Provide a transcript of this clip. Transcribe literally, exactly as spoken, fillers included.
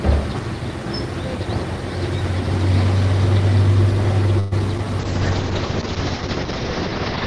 (no speech)